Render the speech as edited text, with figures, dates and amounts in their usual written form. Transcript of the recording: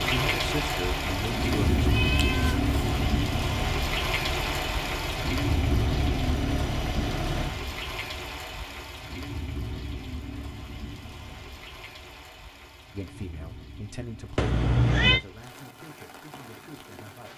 sister and her children. Young female, intending to play as a lantern creature, pushing the truth in her heart.